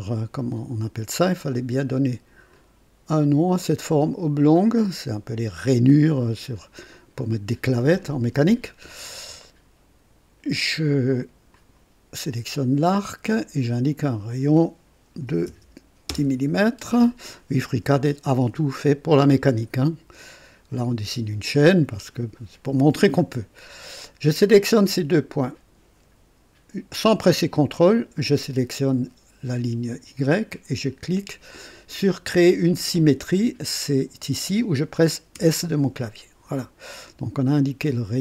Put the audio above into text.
comment on appelle ça, il fallait bien donner un nom à cette forme oblongue, c'est un peu les rainures pour mettre des clavettes en mécanique. Je sélectionne l'arc et j'indique un rayon de 10 mm. Oui, FreeCAD est avant tout fait pour la mécanique, hein. Là on dessine une chaîne parce que c'est pour montrer qu'on peut. Je sélectionne ces deux points. Sans presser CTRL, je sélectionne la ligne Y et je clique sur créer une symétrie. C'est ici où je presse S de mon clavier. Voilà. Donc on a indiqué le rayon.